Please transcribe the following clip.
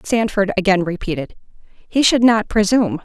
Sanford again repeated. "He should not presume.